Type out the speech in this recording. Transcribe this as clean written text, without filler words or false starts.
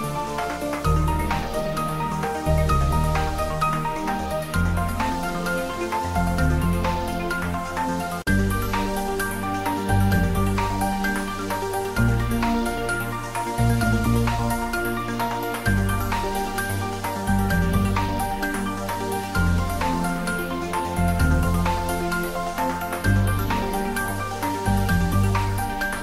(no speech)